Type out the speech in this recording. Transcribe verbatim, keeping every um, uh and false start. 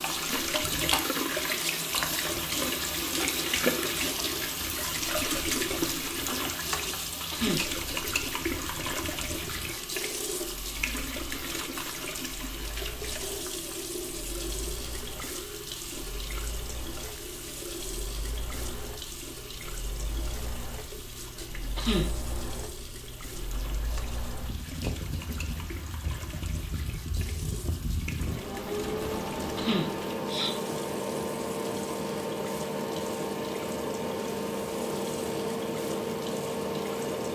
Hmm.